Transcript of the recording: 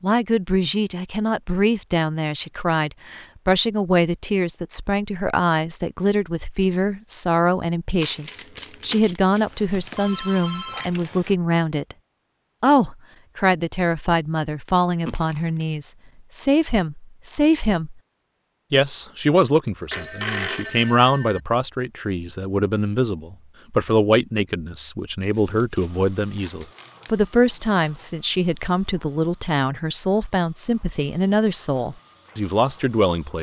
"My good Brigitte, I cannot breathe down there," she cried, brushing away the tears that sprang to her eyes, that glittered with fever, sorrow, and impatience. She had gone up to her son's room, and was looking round it. "Oh!" cried the terrified mother, falling upon her knees. "Save him! Save him!" Yes, she was looking for something, and she came round by the prostrate trees that would have been invisible, but for the white nakedness which enabled her to avoid them easily. For the first time since she had come to the little town, her soul found sympathy in another soul. "You've lost your dwelling place.